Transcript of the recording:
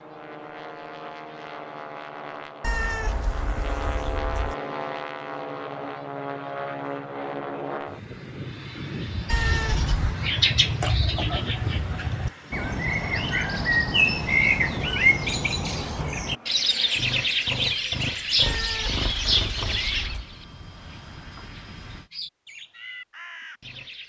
(no speech)